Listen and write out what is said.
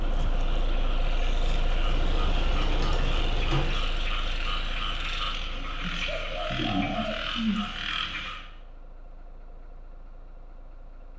(no speech)